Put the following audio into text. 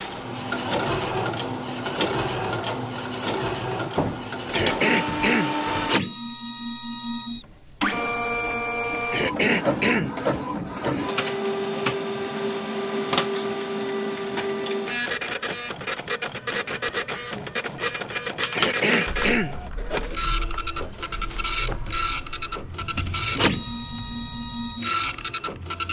(no speech)